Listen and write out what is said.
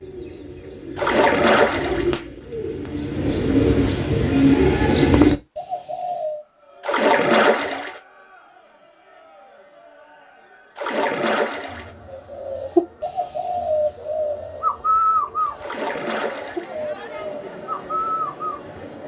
(no speech)